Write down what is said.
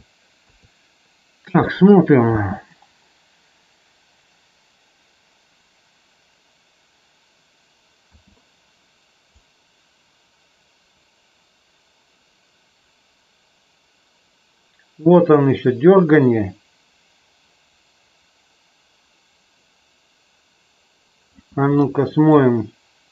Так, смотрим. Вот он еще дергание. А ну-ка смоем